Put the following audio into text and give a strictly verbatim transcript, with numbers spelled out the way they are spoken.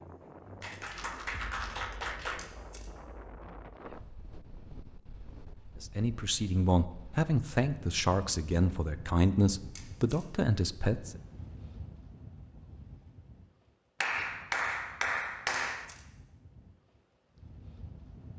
As any preceding one, having thanked the sharks again for their kindness, the doctor and his pets